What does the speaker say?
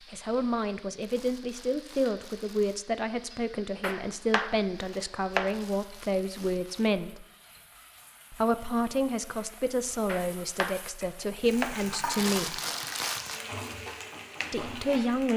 His whole mind was evidently still filled with the words that I had spoken to him, and still bent on discovering what those words meant. Our parting has caused bitter sorrow, Mr. Dexter, to him and to me. To a young